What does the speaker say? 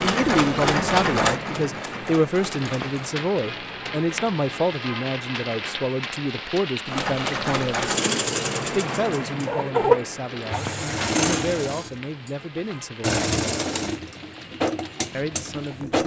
Italy we call them Savoyards because they were first invented in Savoy. And it's not my fault if you imagine that I've swallowed 2 of the porters to be found at the corner of the street. Big fellas whom we call in Paris Savoyards, and very often they've never been in Savoy before. Harry, the son of Lucia,